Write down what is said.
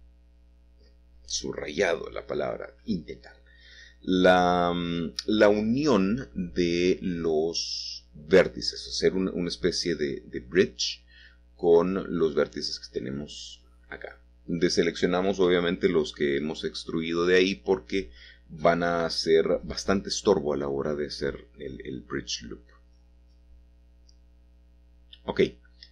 subrayado la palabra intentar, la unión de los vértices, hacer una especie de bridge con los vértices que tenemos acá. Deseleccionamos obviamente los que hemos extruido de ahí porque van a ser bastante estorbo a la hora de hacer el bridge loop. Ok,